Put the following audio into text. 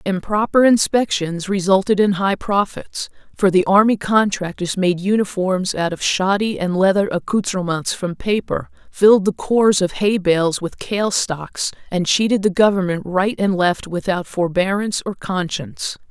Improper inspections resulted in high profits, for the Army contractors made uniforms out of shoddy and leather accoutrements from paper, filled the cores of hay bales with kale stalks, and cheated the government right and left without forbearance or conscience.